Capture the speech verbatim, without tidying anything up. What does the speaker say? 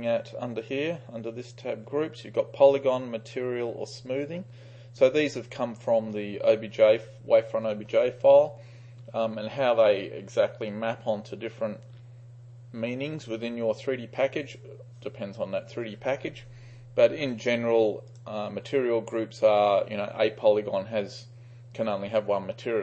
At under here, under this tab groups, you've got polygon, material or smoothing. So these have come from the O B J, Wavefront O B J file, um, and how they exactly map onto different meanings within your three D package depends on that three D package. But in general, uh, material groups are, you know, a polygon has can only have one material.